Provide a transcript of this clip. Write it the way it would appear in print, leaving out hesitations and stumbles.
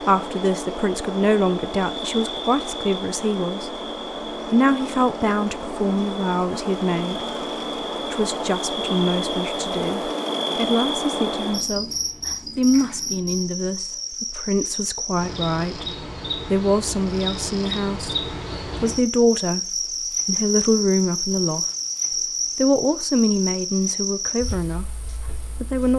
After this, the prince could no longer doubt that she was quite as clever as he was, and now he felt bound to perform the vow that he had made, which was just what he most wished to do. At last he said to himself, there must be an end of this. The prince was quite right. There was somebody else in the house. It was their daughter, in her little room up in the loft. There were also many maidens who were clever enough, but they were not